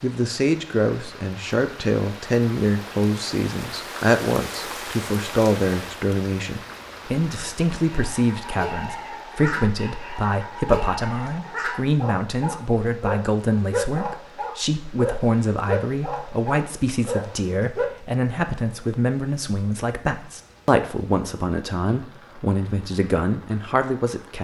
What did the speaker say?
Give the sage grouse and sharp-tail 10-year closed seasons at once to forestall their extermination. In distinctly perceived caverns, frequented by hippopotami, green mountains bordered by golden lacework, sheep with horns of ivory, a white species of deer, and inhabitants with membranous wings like bats. Delightful once upon a time, one invented a gun, and hardly was it